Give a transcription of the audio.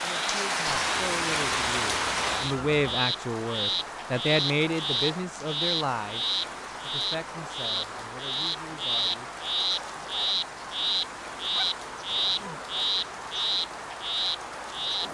In the way of actual work, that they had made it the business of their lives to perfect themselves in what are usually regarded